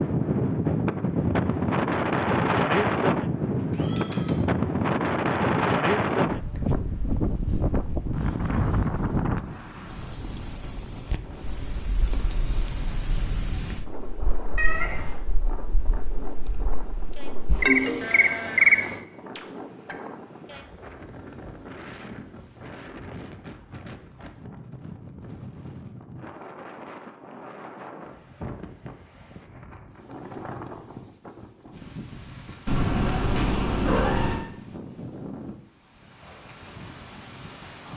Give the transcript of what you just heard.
(no speech)